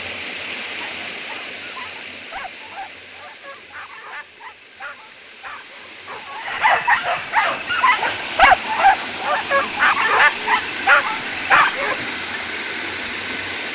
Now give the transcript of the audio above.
(no speech)